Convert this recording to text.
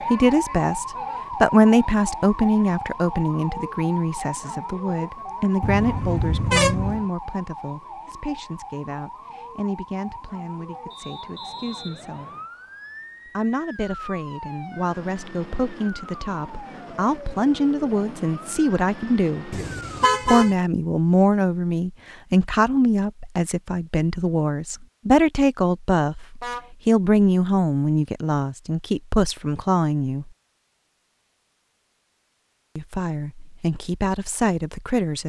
He did his best, but when they passed opening after opening into the green recesses of the wood, and the granite boulders became more and more plentiful, his patience gave out, and he began to plan what he could say to excuse himself. "I'm not a bit afraid, and while the rest go poking to the top, I'll plunge into the woods and see what I can do. Poor Mammy will mourn over me and coddle me up as if I'd been to the wars. Better take old Buff. He'll bring you home when you get lost and keep Puss from clawing you. Fire and keep out of sight of the critters